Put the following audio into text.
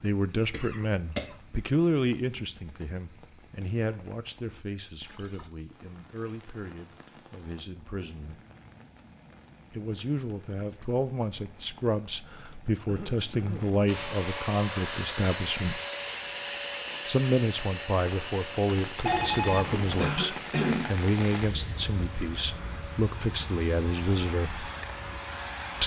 They were desperate men, peculiarly interesting to him, and he had watched their faces furtively in the early period of his imprisonment. It was usual to have 12 months at the Scrubs before testing the life of a convict establishment. Some minutes went by before Folliot took the cigar from his lips and, leaning against the chimney-piece, looked fixedly at his visitor.